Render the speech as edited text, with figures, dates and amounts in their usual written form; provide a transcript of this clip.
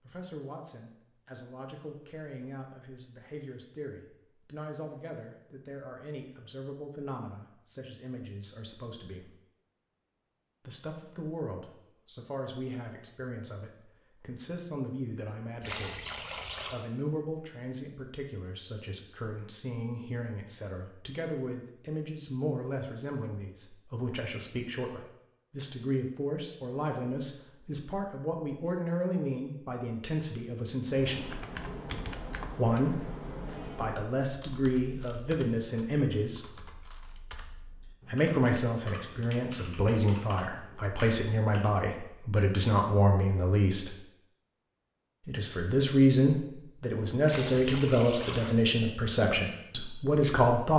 Professor Watson, as a logical carrying out of his behaviorist theory, denies altogether that there are any observable phenomena such as images are supposed to be. The stuff of the world, so far as we have experience of it, consists on the view that I am advocating, of innumerable transient particulars such as occurrence, seeing, hearing, etc., together with images more or less resembling these, of which I shall speak shortly. This degree of force or liveliness is part of what we ordinarily mean by the intensity of a sensation. 1. By a less degree of vividness in images. I make for myself an experience of blazing fire. I place it near my body, but it does not warm me in the least. It is for this reason that it was necessary to develop the definition of perception. What is called thought